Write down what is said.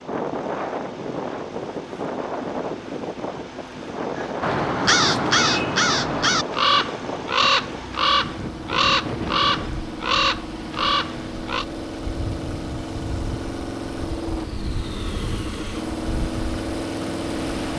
(no speech)